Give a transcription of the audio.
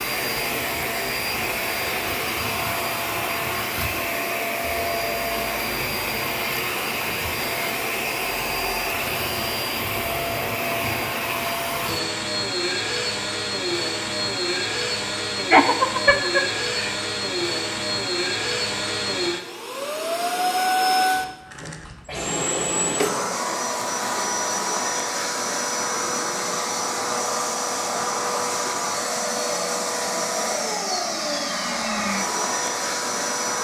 (no speech)